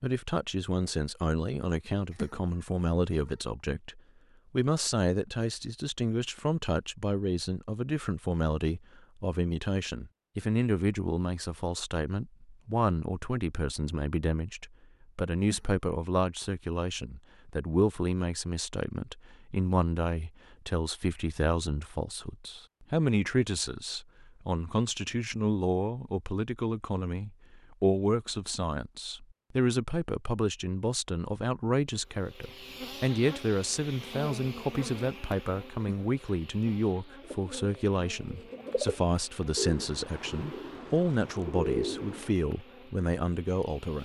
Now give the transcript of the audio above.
But if touch is one sense only on account of the common formality of its object, we must say that taste is distinguished from touch by reason of a different formality of immutation. If an individual makes a false statement, 1 or 20 persons may be damaged, but a newspaper of large circulation that willfully makes a misstatement in one day tells 50,000 falsehoods. How many treatises on constitutional law or political economy or works of science? There is a paper published in Boston of outrageous character, and yet there are 7,000 copies of that paper coming weekly to New York for circulation. Sufficed for the census action, all natural bodies would feel when they undergo alteration.